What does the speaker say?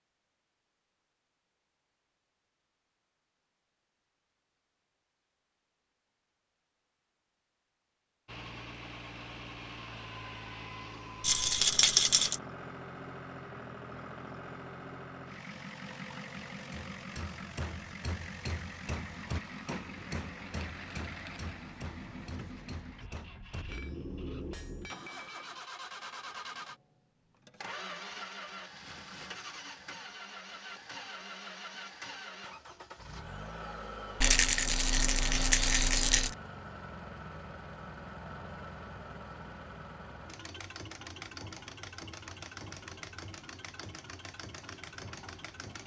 (no speech)